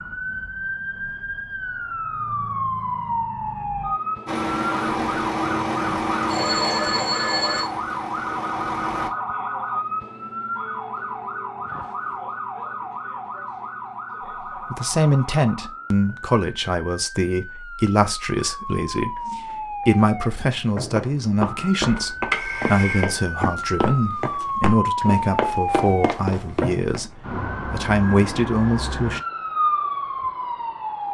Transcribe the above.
With the same intent. In college I was the illustrious lazy. In my professional studies and avocations, I have been so hard-driven, in order to make up for 4 idle years, that I am wasted almost to a